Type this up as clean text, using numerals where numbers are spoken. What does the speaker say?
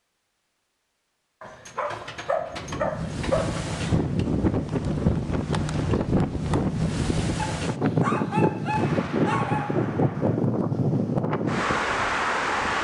(no speech)